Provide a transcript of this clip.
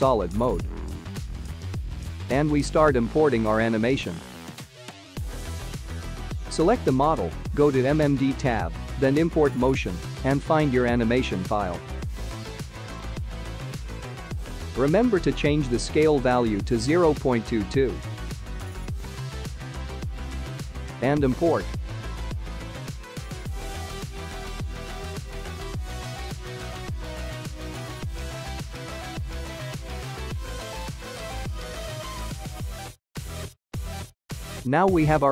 solid mode. And we start importing our animation. Select the model, go to MMD tab, then import motion, and find your animation file. Remember to change the scale value to 0.22. And import. Now we have our